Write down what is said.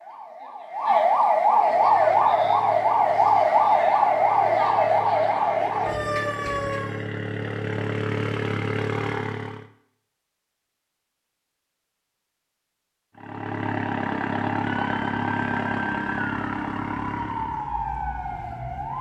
(no speech)